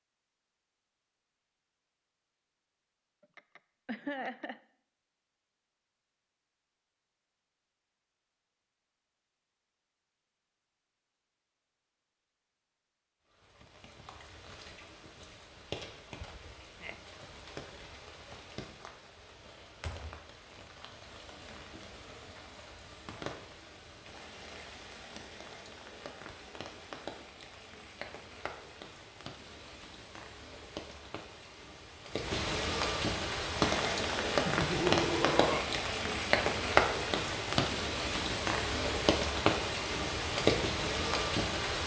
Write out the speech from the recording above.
(no speech)